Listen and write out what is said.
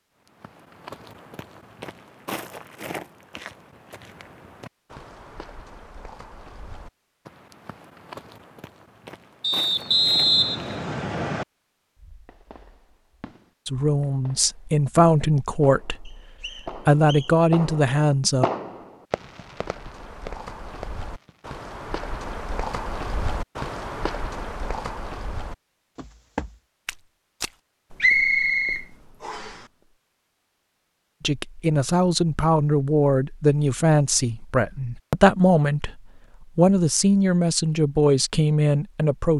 Rooms in Fountain Court, and that it got into the hands of in a £1,000 reward than you fancy, Breton. At that moment, one of the senior messenger boys came in and approached